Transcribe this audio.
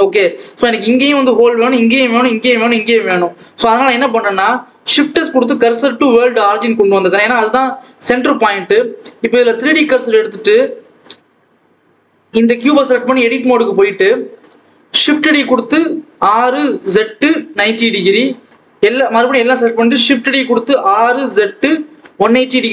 Okay so எனக்கு இங்கேயும் வந்து ஹோல் வேணும், இங்கேயும் வேணும், இங்கேயும் வேணும், இங்கேயும் வேணும். ஸோ அதனால் என்ன பண்ணேன்னா ஷிஃப்டஸ் கொடுத்து கர்சர் டு வேர்ல்டு ஆரிஜின் கொண்டு வந்துக்கிறேன். ஏன்னா அதுதான் சென்டர் பாயிண்ட்டு. இப்போ இதில் 3D கர்சர் எடுத்துட்டு இந்த கியூபை செலக்ட் பண்ணி எடிட் மோடுக்கு போயிட்டு ஷிஃப்ட் டி கொடுத்து 6Z 90 டிகிரி மறுபடியும் எல்லாம் செலக்ட் பண்ணிட்டு ஷிஃப்ட் டி கொடுத்து 6Z 180 டிகிரி